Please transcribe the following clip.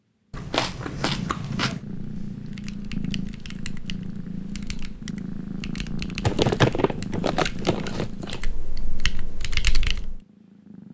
(no speech)